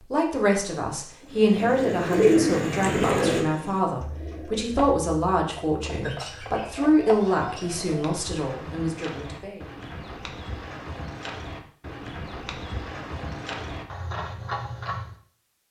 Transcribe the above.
Like the rest of us, he inherited 100 silver drachmas from our father, which he thought was a large fortune, but through ill luck he soon lost it all and was driven to beg.